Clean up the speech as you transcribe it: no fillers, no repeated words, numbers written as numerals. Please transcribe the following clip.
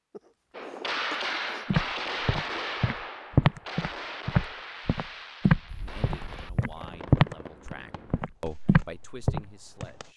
Landing on a wide, level track by twisting his sledge.